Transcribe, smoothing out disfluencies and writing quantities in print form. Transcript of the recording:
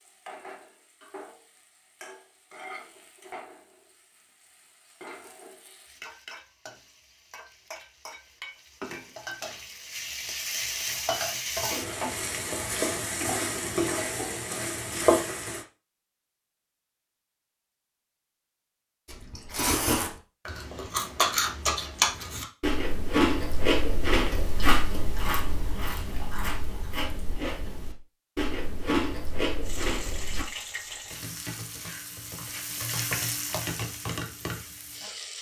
(no speech)